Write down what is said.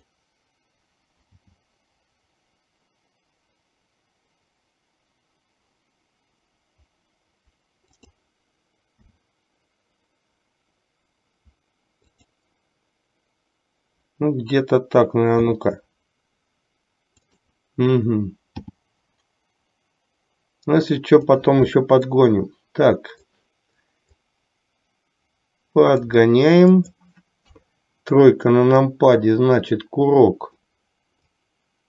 Ну, где-то так, ну-ка. Угу. Ну, если что, потом еще подгоним. Так. Подгоняем. Тройка на нампаде, значит, курок.